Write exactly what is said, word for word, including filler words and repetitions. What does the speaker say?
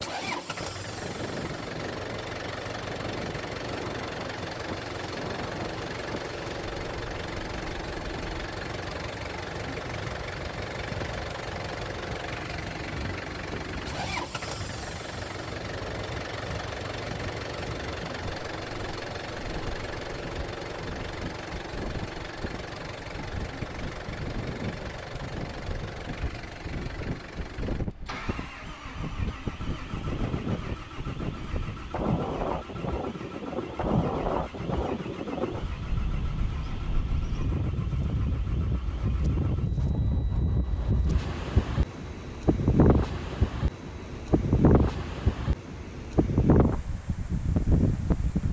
(no speech)